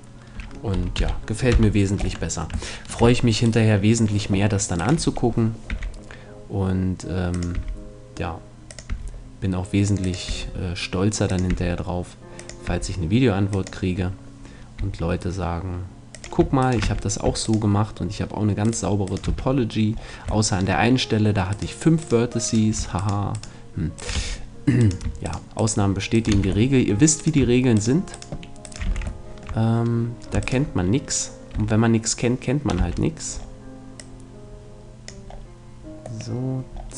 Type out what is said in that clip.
Und ja, gefällt mir wesentlich besser. Freue ich mich hinterher wesentlich mehr, das dann anzugucken. Und ja, bin auch wesentlich stolzer dann hinterher drauf, falls ich eine Videoantwort kriege und Leute sagen, guck mal, ich habe das auch so gemacht und ich habe auch eine ganz saubere Topology, außer an der einen Stelle, da hatte ich 5 Vertices, haha. Ja, Ausnahmen bestätigen die Regel. Ihr wisst, wie die Regeln sind. Da kennt man nichts. Und wenn man nichts kennt, kennt man halt nichts. So,